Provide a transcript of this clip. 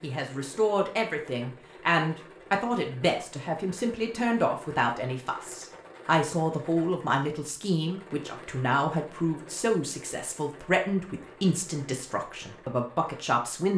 He has restored everything, and I thought it best to have him simply turned off without any fuss. I saw the whole of my little scheme, which up to now had proved so successful, threatened with instant destruction of a bucket shop swindle.